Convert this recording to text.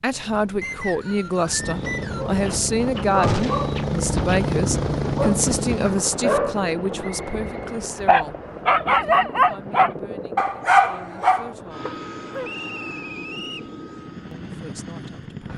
At Hardwick Court near Gloucester, I have seen a garden, Mr. Baker's, consisting of a stiff clay which was perfectly sterile, by burning extremely fertile.